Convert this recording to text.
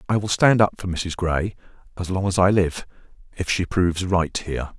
I will stand up for Mrs. Gray as long as I live, if she proves right here.